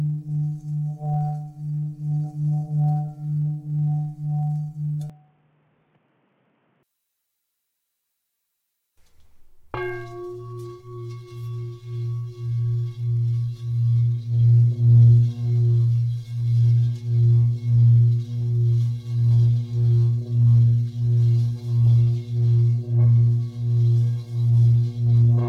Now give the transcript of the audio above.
(no speech)